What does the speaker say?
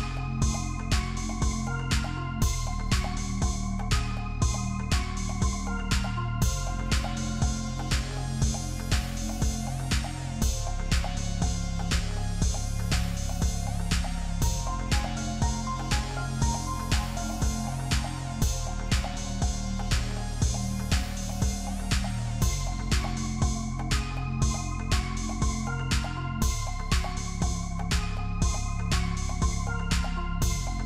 (no speech)